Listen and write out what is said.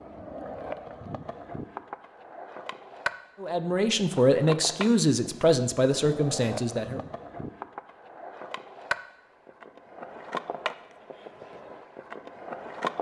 Admiration for it and excuses its presence by the circumstances that her.